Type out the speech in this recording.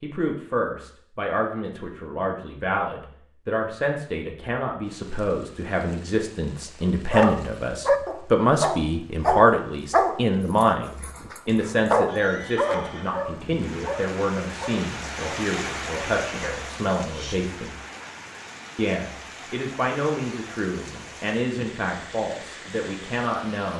He proved first, by arguments which were largely valid, that our sense data cannot be supposed to have an existence independent of us, but must be, in part at least, in the mind, in the sense that their existence would not continue if there were no scenes, or hearing, or touching, or smelling, or tasting. Again, it is by no means a truism, and is in fact false, that we cannot know